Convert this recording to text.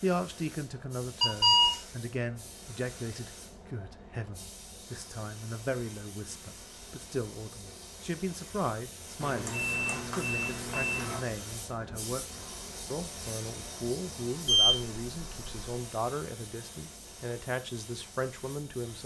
The Archdeacon took another turn, and again ejaculated, "Good heaven," this time in a very low whisper, but still audible. She had been surprised, smiling, and scribbling Mrs. Franklin's name inside her workbook. "Well, for an old fool who, without any reason, keeps his own daughter at a distance, and attaches this Frenchwoman to himself."